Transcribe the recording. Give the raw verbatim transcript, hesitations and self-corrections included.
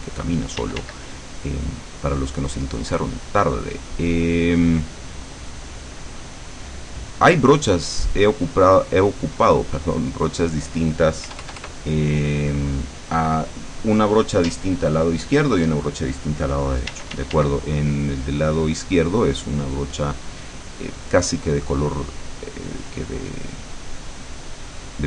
que camina solo, eh, para los que nos sintonizaron tarde. Eh, hay brochas, he ocupado, he ocupado perdón, brochas distintas, eh, a una brocha distinta al lado izquierdo y una brocha distinta al lado derecho. De acuerdo, en el del lado izquierdo es una brocha eh, casi que de color eh, que de